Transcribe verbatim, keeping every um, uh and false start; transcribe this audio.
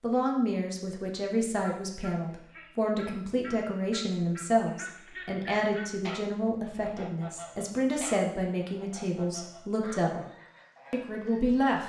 The long mirrors with which every side was paneled formed a complete decoration in themselves and added to the general effectiveness, as Brenda said, by making the tables look double. Sacred will be left.